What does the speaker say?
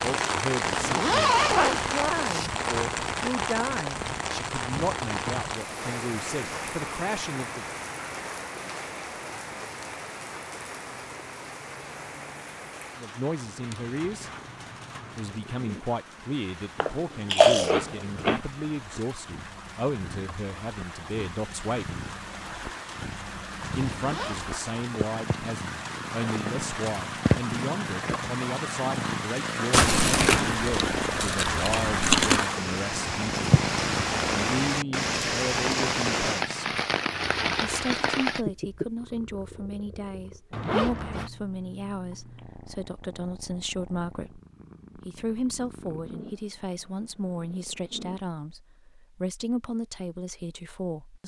Who died? She could not make out what the kangaroo said, for the crashing of the... noises in her ears, it was becoming quite clear that the poor kangaroo was getting rapidly exhausted, owing to her having to bear Dot's weight. In front was the same wide chasm, only less wide, and beyond it, on the other side of the great wall of the world, was a wild spread of morass country, a gloomy, terrible-looking place. The state of tranquility could not endure for many days, nor perhaps for many hours, so Dr. Donaldson assured Margaret. He threw himself forward and hid his face once more in his stretched-out arms, resting upon the table as heretofore.